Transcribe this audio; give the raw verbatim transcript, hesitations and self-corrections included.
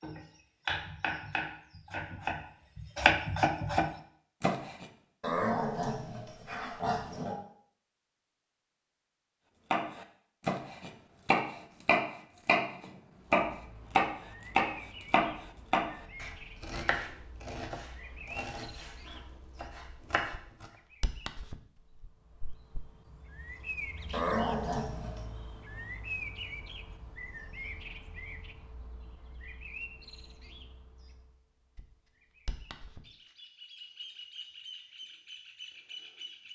(no speech)